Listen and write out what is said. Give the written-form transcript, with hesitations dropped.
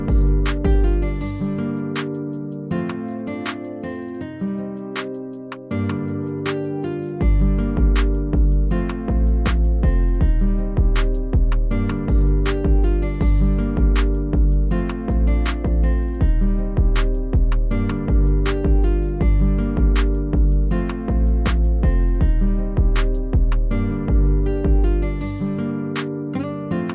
(no speech)